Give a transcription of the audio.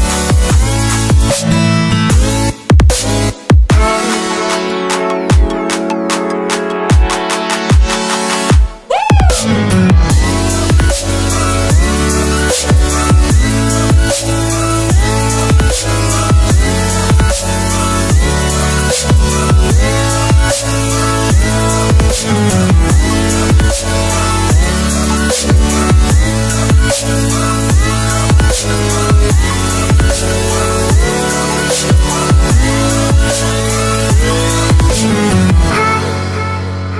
(no speech)